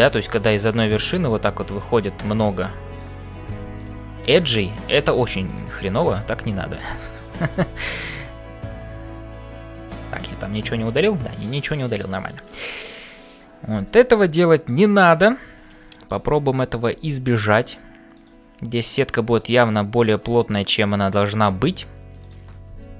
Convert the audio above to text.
Да, то есть, когда из одной вершины вот так вот выходит много эджей, это очень хреново, так не надо. Так, я там ничего не удалил? Да, ничего не удалил, нормально. Вот этого делать не надо. Попробуем этого избежать. Здесь сетка будет явно более плотная, чем она должна быть.